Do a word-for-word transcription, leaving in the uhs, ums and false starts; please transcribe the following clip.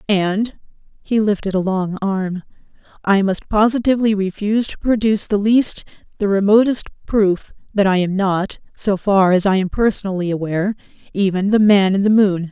And, he lifted a long arm, I must positively refuse to produce the least, the remotest proof that I am not, so far as I am personally aware, even the man in the moon.